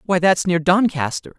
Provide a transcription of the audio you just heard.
Why, that's near Doncaster.